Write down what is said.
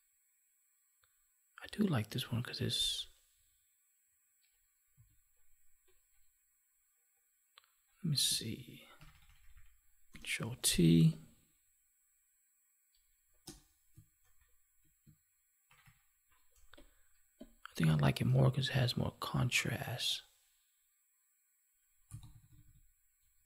I do like this one because it's let me see. Control T. I think I like it more because it has more contrast.